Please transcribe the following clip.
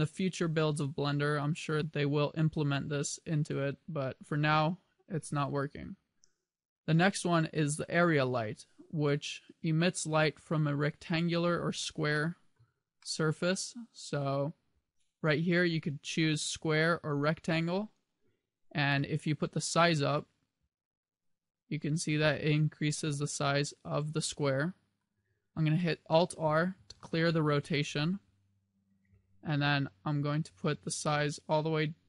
The future builds of Blender, I'm sure they will implement this into it, but for now, it's not working. The next one is the area light, which emits light from a rectangular or square surface. So right here, you could choose square or rectangle. And if you put the size up, you can see that it increases the size of the square. I'm going to hit Alt-R to clear the rotation. And then I'm going to put the size all the way